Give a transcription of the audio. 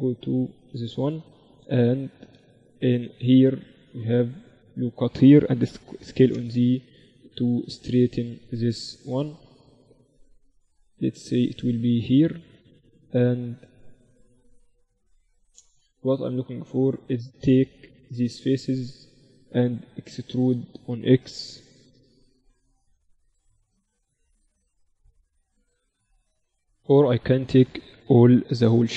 go to this one, and in here we have you cut here and scale on Z to straighten this one. Let's say it will be here, and what I'm looking for is take these faces and extrude on X. Or I can take the whole